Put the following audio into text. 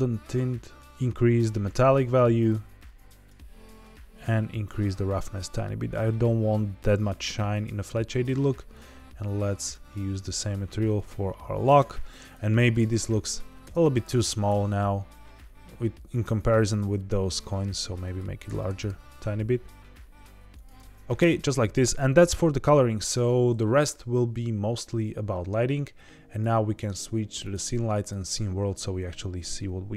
tint, increase the metallic value, and increase the roughness tiny bit. I don't want that much shine in a flat shaded look, and let's use the same material for our lock. And maybe this looks a little bit too small now in comparison with those coins, so maybe make it larger tiny bit. Okay, just like this, and that's for the coloring. So the rest will be mostly about lighting, and now we can switch to the scene lights and scene world so we actually see what we